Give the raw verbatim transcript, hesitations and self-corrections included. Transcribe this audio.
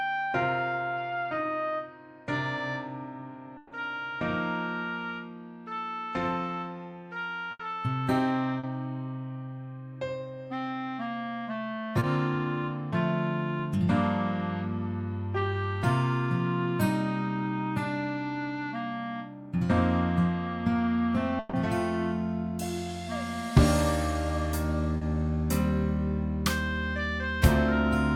(no speech)